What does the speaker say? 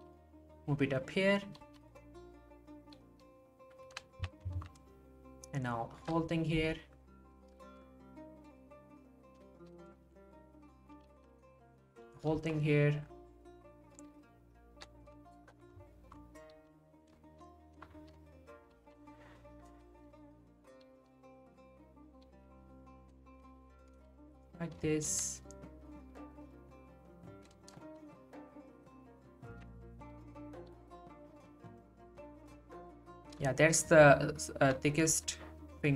move it up here, and now the whole thing here. Whole thing here. Like this. Yeah, that's the thickest